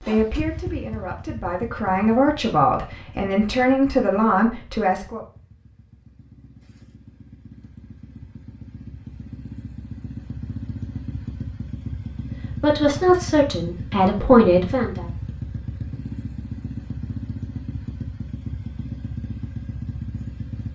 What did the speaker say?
They appeared to be interrupted by the crying of Archibald, and then turning to the lawn to ask what but was not certain, had appointed Vandyke.